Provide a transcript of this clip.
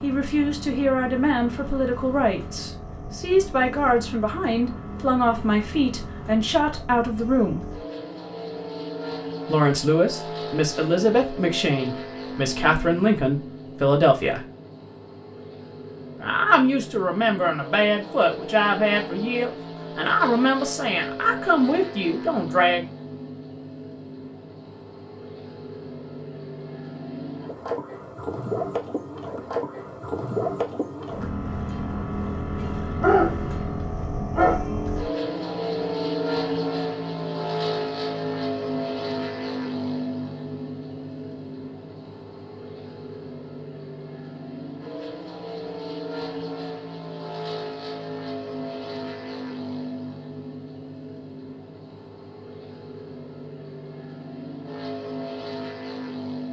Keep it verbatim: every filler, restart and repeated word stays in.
He refused to hear our demand for political rights. Seized by guards from behind, flung off my feet, and shot out of the room. Lawrence Lewis, Miss Elizabeth McShane, Miss Catherine Lincoln, Philadelphia. I'm used to remembering a bad foot, which I've had for years, and I remember saying, I come with you, don't drag.